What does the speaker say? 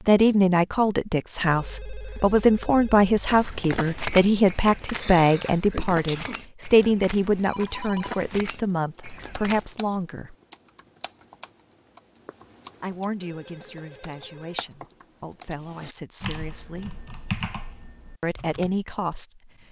That evening I called at Dick's house, but was informed by his housekeeper that he had packed his bag and departed, stating that he would not return for at least a month, perhaps longer. "I warned you against your infatuation, old fellow," I said seriously. "At any cost.